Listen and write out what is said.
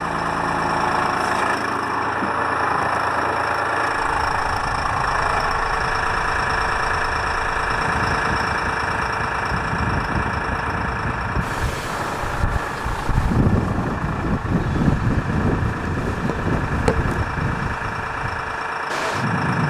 (no speech)